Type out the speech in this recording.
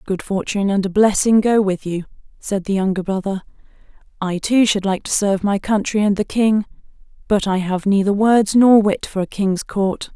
"Good fortune and a blessing go with you," said the younger brother. "I too should like to serve my country and the king, but I have neither words nor wit for a king's court."